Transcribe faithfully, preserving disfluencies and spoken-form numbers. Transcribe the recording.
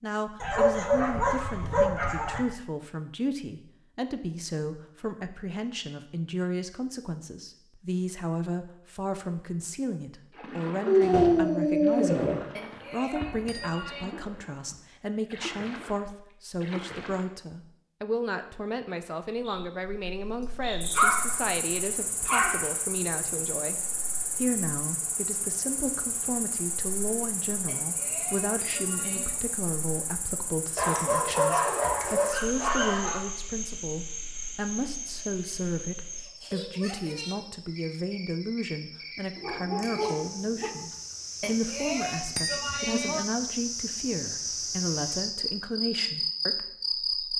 Now, it is a wholly different thing to be truthful from duty, and to be so from apprehension of injurious consequences. These, however, far from concealing it or rendering it unrecognizable, rather bring it out by contrast and make it shine forth so much the brighter. I will not torment myself any longer by remaining among friends whose society it is impossible for me now to enjoy. Here now, it is the simple conformity to law in general, without assuming any particular law applicable to certain actions, that serves the will of its principle, and must so serve it, if duty is not to be a vain delusion and a chimerical notion. In the former aspect, it has an analogy to fear, in the latter to inclination.